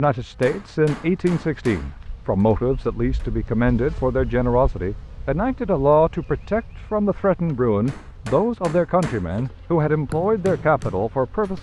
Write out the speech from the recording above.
United States in 1816, from motives at least to be commended for their generosity, enacted a law to protect from the threatened ruin those of their countrymen who had employed their capital for purposes